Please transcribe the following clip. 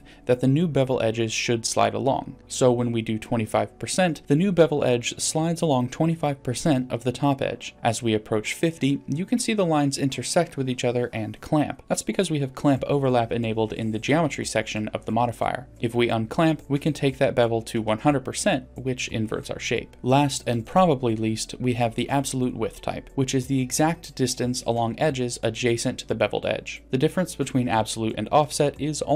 that the new bevel edges should slide along. So when we do 25%, the new bevel edge slides along 25% of the top edge. As we approach 50, you can see the lines intersect with each other and clamp. That's because we have clamp overlap enabled in the geometry section of the modifier. If we unclamp, we can take that bevel to 100%, which inverts our shape. Last and probably least, we have the absolute width type, which is the exact distance along edges adjacent to the beveled edge. The difference between absolute and offset is